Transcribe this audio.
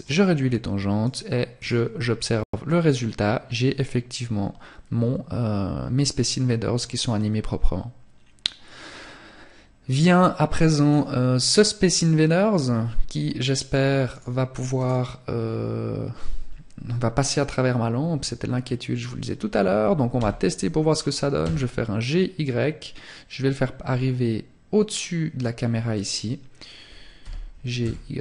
Je réduis les tangentes et j'observe le résultat. J'ai effectivement mes Space Invaders qui sont animés proprement. Vient à présent ce Space Invaders qui, j'espère, va pouvoir passer à travers ma lampe. C'était l'inquiétude, je vous le disais tout à l'heure. Donc on va tester pour voir ce que ça donne. Je vais faire un GY. Je vais le faire arriver au-dessus de la caméra ici. GY.